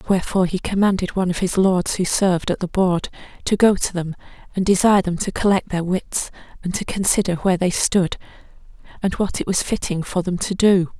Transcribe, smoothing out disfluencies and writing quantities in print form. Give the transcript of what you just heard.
Wherefore he commanded one of his lords who served at the board to go to them, and desire them to collect their wits, and to consider where they stood, and what it was fitting for them to do.